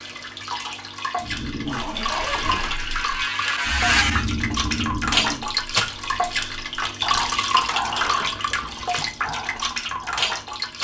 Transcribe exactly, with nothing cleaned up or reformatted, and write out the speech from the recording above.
(no speech)